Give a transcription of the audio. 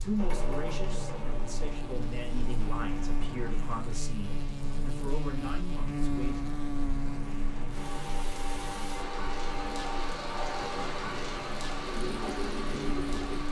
Two most voracious and insatiable man-eating lions appeared upon the scene, and for over 9 months waited.